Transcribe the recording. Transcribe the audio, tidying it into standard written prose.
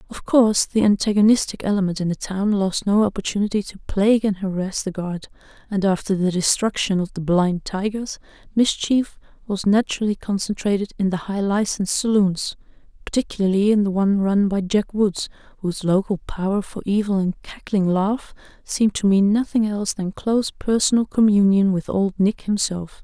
Of course, the antagonistic element in the town lost no opportunity to plague and harass the guard, and after the destruction of the blind tigers, mischief was naturally concentrated in the high-licensed saloons, particularly in the one run by Jack Woods, whose local power for evil and cackling laugh seemed to mean nothing else than close personal communion with Old Nick himself.